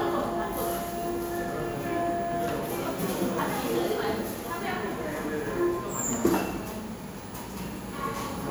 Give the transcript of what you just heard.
(no speech)